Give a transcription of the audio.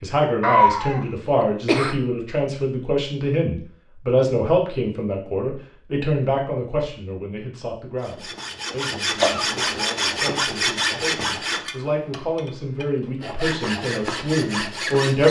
His haggard eyes turned to the Farge as if he would have transferred the question to him, but as no help came from that quarter, they turned back on the questioner when they had sought the ground. It was like recalling some very weak person from a swoon or endeavoring